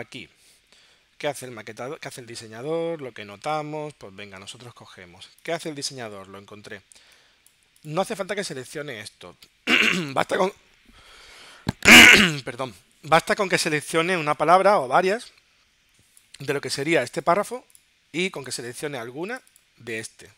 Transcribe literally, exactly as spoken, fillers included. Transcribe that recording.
aquí, ¿qué hace el maquetador? ¿Qué hace el diseñador? Lo que notamos, pues venga, nosotros cogemos. ¿Qué hace el diseñador? Lo encontré. No hace falta que seleccione esto. Basta con... Perdón. Basta con que seleccione una palabra o varias de lo que sería este párrafo y con que seleccione alguna de este.